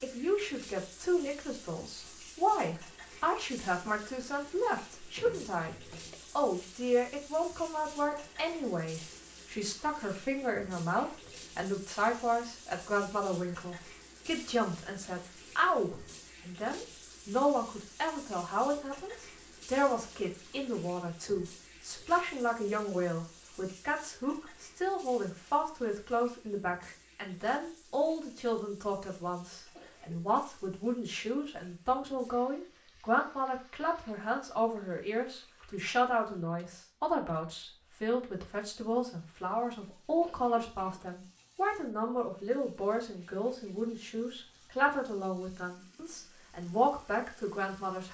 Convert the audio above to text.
If you should get 2 necklace dolls, why? I should have my 2 cents left, shouldn't I? Oh dear, it won't come out right anyway. She stuck her finger in her mouth and looked sidewise at Grandmother Winkle. Kit jumped and said, "Ow!" And then, no one could ever tell how it happened, there was Kit in the water too, splashing like a young whale, with Kat's hook still holding fast to his clothes in the back. And then all the children talked at once, and what with wooden shoes and tongues all going, Grandmother clapped her hands over her ears to shut out the noise. Other boats, filled with vegetables and flowers of all colors, passed them. Quite a number of little boys and girls in wooden shoes clattered along with them and walked back to Grandmother's